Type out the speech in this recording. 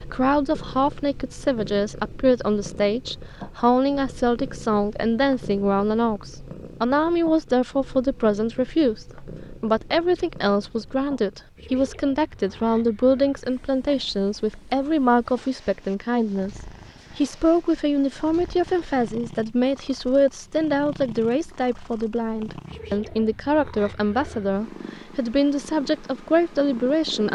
Crowds of half-naked savages appeared on the stage, howling a Celtic song and dancing round an ox. An army was therefore for the present refused, but everything else was granted. He was conducted round the buildings and plantations with every mark of respect and kindness. He spoke with a uniformity of emphasis that made his words stand out like the raised type for the blind, and, in the character of ambassador, had been the subject of grave deliberation